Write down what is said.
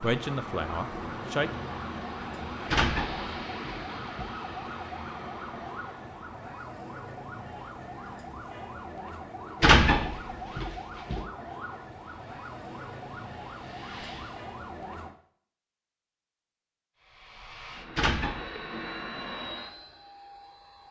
wedge in the flour, shake.